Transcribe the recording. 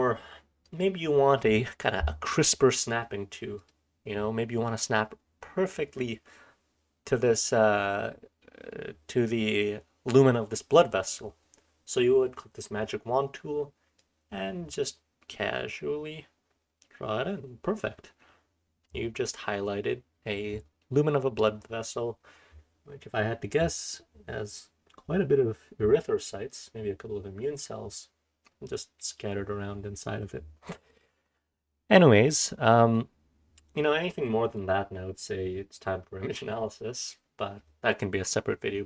Or maybe you want a kind of a crisper snapping too. You know, maybe you want to snap perfectly to this, to the lumen of this blood vessel. So you would click this magic wand tool and just casually draw it in. Perfect. You've just highlighted a lumen of a blood vessel, which, if I had to guess, has quite a bit of erythrocytes, maybe a couple of immune cells, just scattered around inside of it. Anyways, you know, anything more than that, and I would say it's time for image analysis, but that can be a separate video.